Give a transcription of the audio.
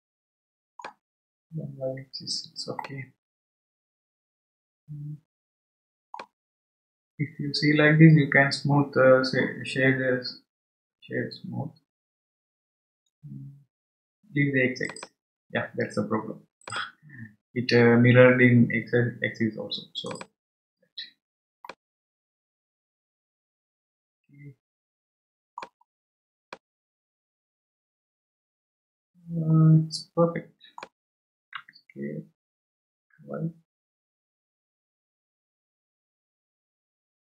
Y-axis, it's okay. If you see like this, you can smooth shade smooth. Leave the x-axis. Yeah, that's the problem. It mirrored in x-axis also. So it's perfect. Okay. Right.